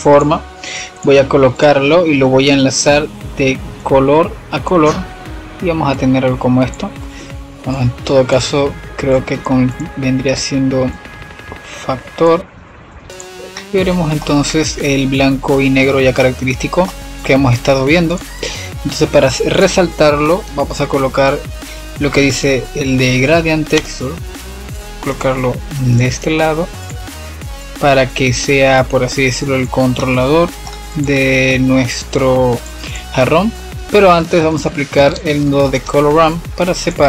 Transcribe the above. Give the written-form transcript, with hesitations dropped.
forma. Voy a colocarlo y lo voy a enlazar de color a color y vamos a tener algo como esto. Bueno, en todo caso creo que vendría siendo factor y veremos entonces el blanco y negro ya característico que hemos estado viendo. Entonces, para resaltarlo vamos a colocar lo que dice el de Gradient Texture, colocarlo de este lado para que sea, por así decirlo, el controlador de nuestro jarrón. Pero antes vamos a aplicar el nodo de Color Ramp para separar